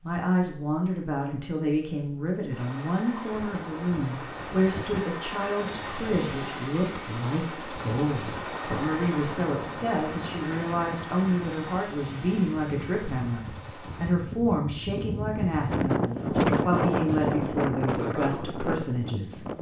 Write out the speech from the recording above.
My eyes wandered about until they became riveted on one corner of the room, where stood a child's crib which looked like gold. But Marie was so upset that she realized only that her heart was beating like a trip hammer, and her form shaking like an aspen leaf, while being led before those august personages.